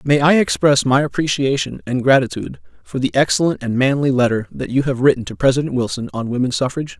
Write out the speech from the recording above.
May I express my appreciation and gratitude for the excellent and manly letter that you have written to President Wilson on women's suffrage?